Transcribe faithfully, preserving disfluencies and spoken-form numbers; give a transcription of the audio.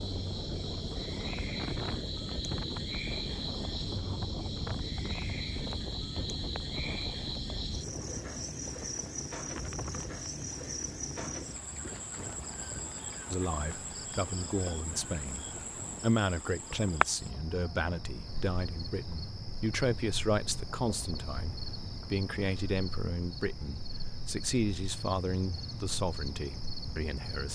Alive, governed Gaul and Spain. A man of great clemency and urbanity, died in Britain. Eutropius writes that Constantine, being created emperor in Britain, succeeded his father in the sovereignty and heresy.